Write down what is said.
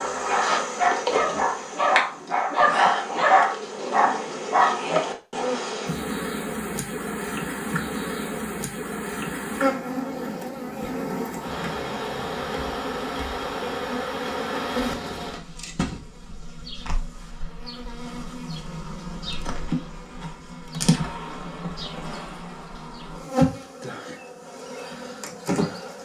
(no speech)